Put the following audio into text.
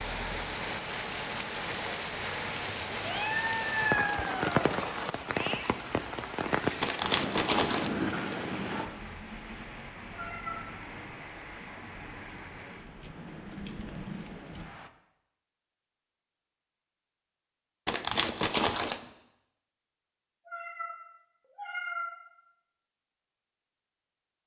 (no speech)